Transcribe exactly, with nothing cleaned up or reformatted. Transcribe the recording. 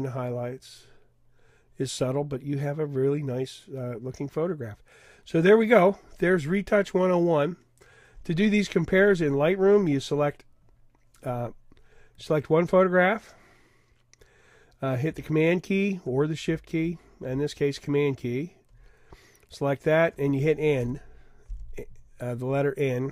highlights is subtle, but you have a really nice uh, looking photograph. So there we go. There's Retouch one oh one. To do these compares in Lightroom, you select uh, select one photograph, uh, hit the Command key or the Shift key, in this case Command key, select that, and you hit N, uh, the letter N.